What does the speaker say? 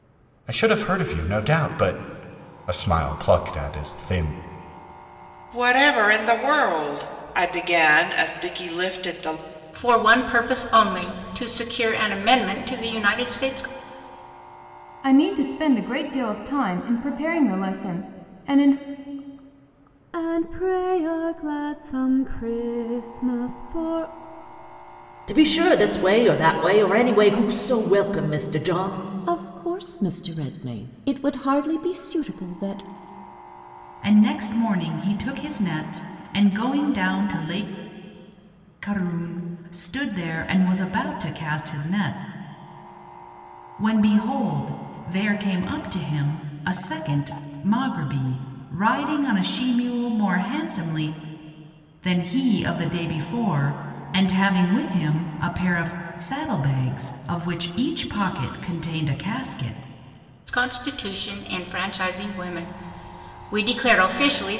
I should have heard of you, no doubt, but... A smile plucked at his thin... Whatever in the world? I began as Dickie lifted the... For one purpose only, to secure an amendment to the United States... I mean to spend a great deal of time in preparing the lesson, and pray a gladsome Christmas for... To be sure, this way or that way or any way, who's so welcome, Mr. John? Of course, Mr. Redmayne. It would hardly be suitable that... And next morning he took his net, and going down to Lake Karun, stood there and was about to cast his net, when behold, there came up to him a second Maghribi, riding on a she-mule more handsomely than he of the day before, and having with him a pair of saddlebags, of which each pocket contained a casket. Constitution and franchising women. We declare officially